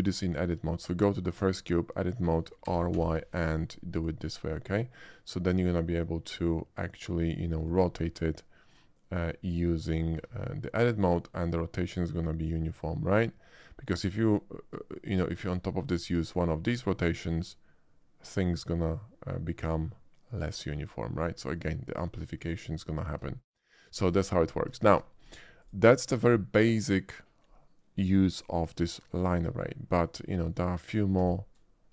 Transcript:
this in edit mode. So go to the first cube, edit mode, RY, and do it this way, okay? So then you're gonna be able to actually, you know, rotate it using the edit mode, and the rotation is gonna be uniform, right? Because if you, you know, if you on top of this use one of these rotations, things gonna become less uniform, right? So again, the amplification is gonna happen. So that's how it works. Now, that's the very basic use of this line array, but you know, there are a few more